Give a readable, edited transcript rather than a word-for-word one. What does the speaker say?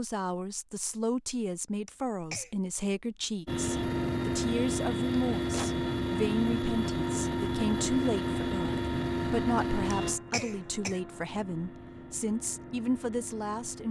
those hours, the slow tears made furrows in his haggard cheeks, the tears of remorse, vain repentance that came too late for earth, but not perhaps utterly too late for heaven, since, even for this last